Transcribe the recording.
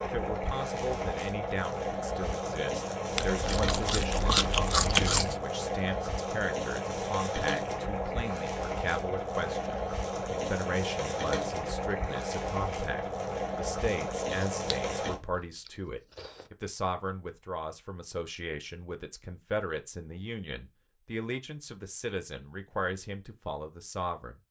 If it were possible that any doubt could still exist, there's one position in the Constitution which stamps its character as a compact too plainly for cavil or question. Confederation was in strictness a compact. The states, as states, were parties to it. If the sovereign withdraws from association with its confederates in the Union, the allegiance of the citizen requires him to follow the sovereign.